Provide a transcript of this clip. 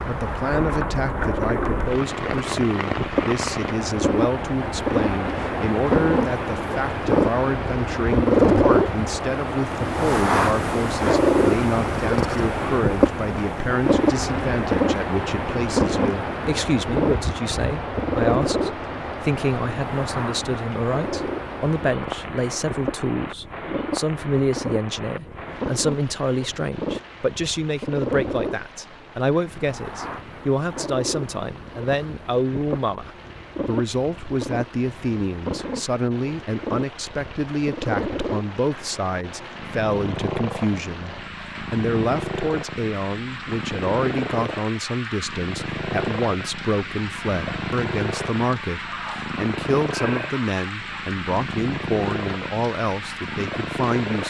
But the plan of attack that I propose to pursue, this it is as well to explain, in order that the fact of our adventuring with the part instead of with the whole of our forces may not damp your courage by the apparent disadvantage at which it places you. Excuse me, what did you say? I asked, thinking I had not understood him aright. On the bench lay several tools, some familiar to the engineer, and some entirely strange. But just you make another break like that, and I won't forget it. You will have to die sometime, and then, oh mama. The result was that the Athenians, suddenly and unexpectedly attacked on both sides, fell into confusion, and their left towards Eion, which had already got on some distance, at once broke and fled against the market, and killed some of the men, and brought in corn and all else that they could find useful.